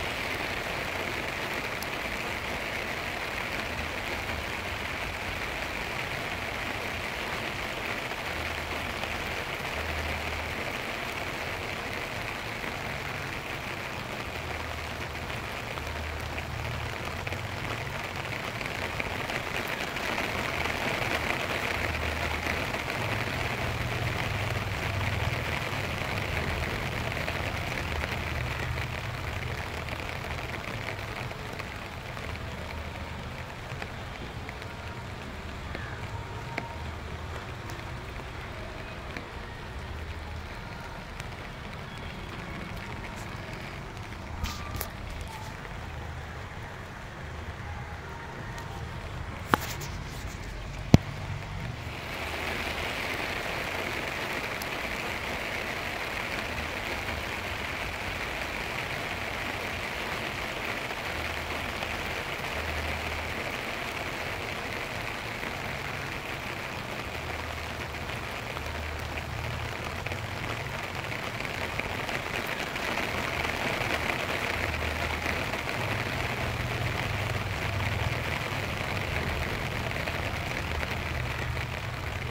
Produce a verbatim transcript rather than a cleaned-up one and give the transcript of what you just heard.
(no speech)